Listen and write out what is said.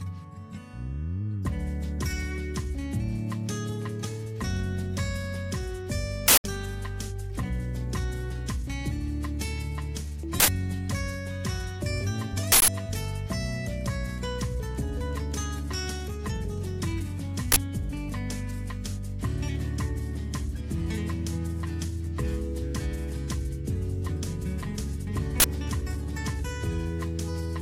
(no speech)